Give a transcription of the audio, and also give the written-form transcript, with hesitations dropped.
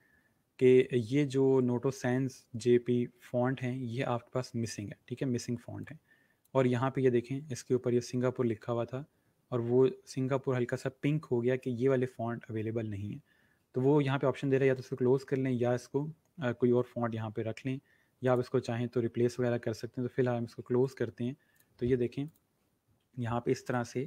कि ये जो नोटो सैंस जेपी फॉन्ट हैं ये आपके पास मिसिंग है, ठीक है, मिसिंग फॉन्ट है। और यहाँ पे ये देखें इसके ऊपर ये सिंगापुर लिखा हुआ था और वो सिंगापुर हल्का सा पिंक हो गया कि ये वाले फॉन्ट अवेलेबल नहीं है। तो वो यहाँ पे ऑप्शन दे रहा है या तो इसको क्लोज़ कर लें या इसको कोई और फॉन्ट यहाँ पे रख लें, या आप इसको चाहें तो रिप्लेस वगैरह कर सकते हैं। तो फिलहाल हम इसको क्लोज़ करते हैं। तो ये देखें यहाँ पे इस तरह से